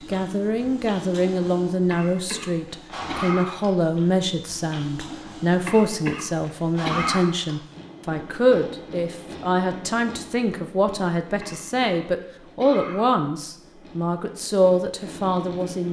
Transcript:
Gathering, gathering along the narrow street came a hollow, measured sound, now forcing itself on their attention. If I had time to think of what I had better say, but all at once Margaret saw that her father was in